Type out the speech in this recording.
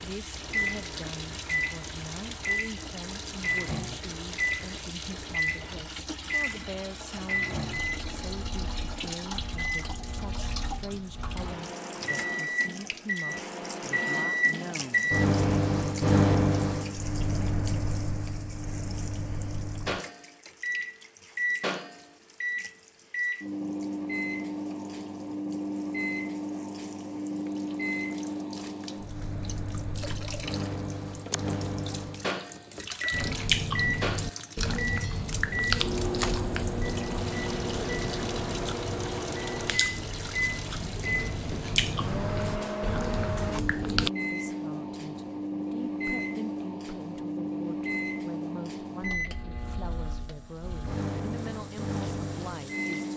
This he had done and was now going on in wooden shoes and in his underdress, for the bare sound was so deep to hearing, and with such strange colours, that conceive he must the black gnome. Being disheartened, deeper and deeper into the wood, where the most wonderful flowers were growing. In the Middle Empire of Light is